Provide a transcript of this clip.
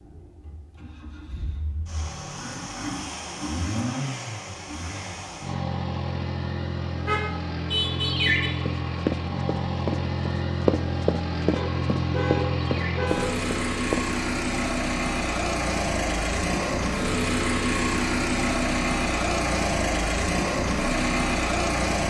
(no speech)